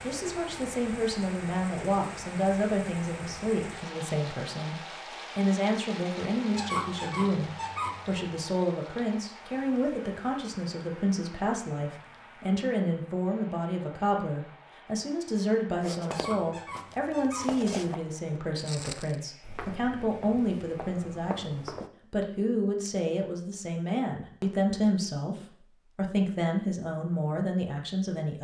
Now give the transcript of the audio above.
Just as much the same person as the man that walks and does other things in his sleep is the same person, and is answerable for any mischief he shall do in it. For should the soul of a prince, carrying with it the consciousness of the prince's past life, enter and inform the body of a cobbler, as soon as deserted by his own soul, everyone sees he would be the same person with the prince, accountable only for the prince's actions. But who would say it was the same man? Leave them to himself, or think them his own more than the actions of any